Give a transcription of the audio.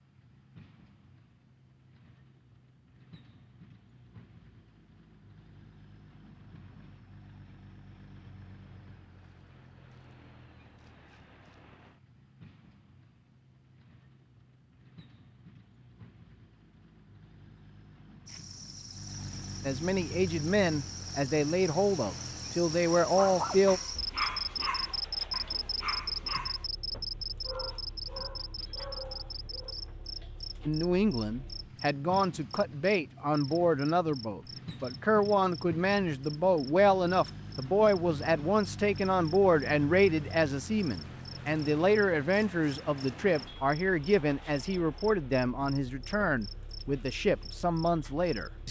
As many aged men as they laid hold of, till they were all filled. In New England, had gone to cut bait on board another boat, but Kirwan could manage the boat well enough. The boy was at once taken on board and rated as a seaman, and the later adventures of the trip are here given as he reported them on his return with the ship some months later.